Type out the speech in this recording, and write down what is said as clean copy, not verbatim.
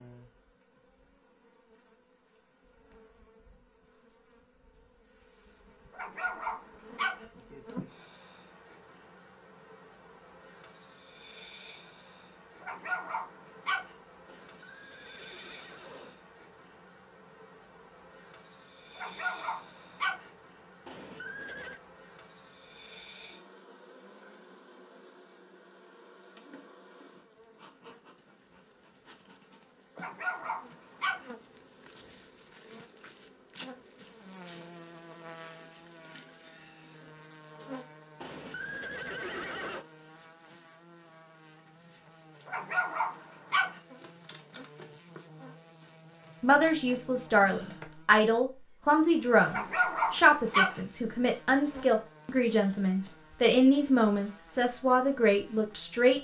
Mothers useless darlings, idle, clumsy drones, shop assistants who commit unskilled. Agree, gentlemen, that in these moments Sesoi the Great looked straight